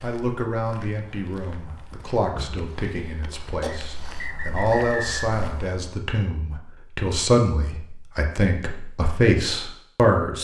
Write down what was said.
I look around the empty room, the clock still ticking in its place, and all else silent as the tomb, till suddenly I think a face. Stars